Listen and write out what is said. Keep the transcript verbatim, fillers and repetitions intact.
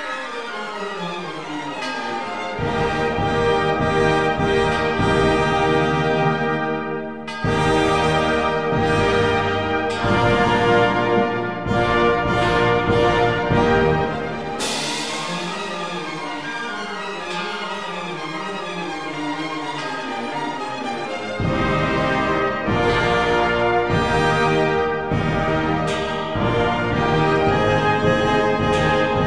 (no speech)